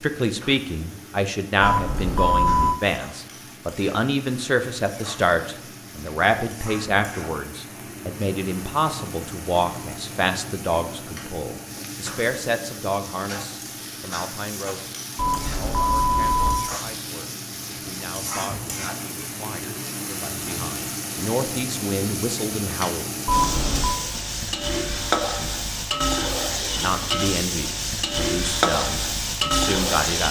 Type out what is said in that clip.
Strictly speaking, I should now have been going in advance, but the uneven surface at the start and the rapid pace afterwards had made it impossible to walk as fast the dogs could pull. The spare sets of dog harness from Alpine Rope and all our camouflage for ice work we now thought would not be required were left behind. The northeast wind whistled and howled, not to be envied. The loose snow soon got it up.